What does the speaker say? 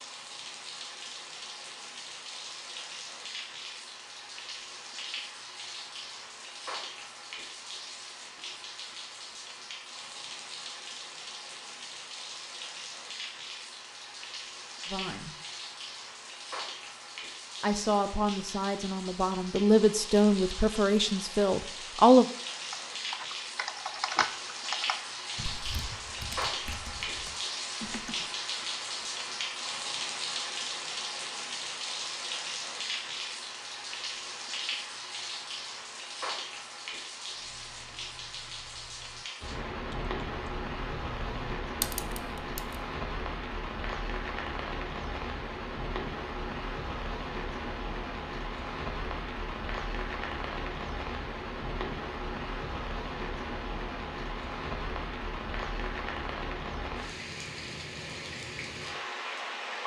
Fine. I saw upon the sides and on the bottom the livid stone with perforations filled, all of